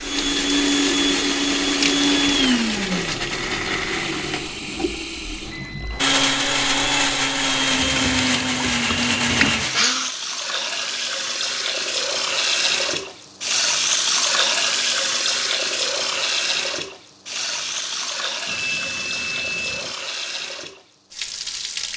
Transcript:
(no speech)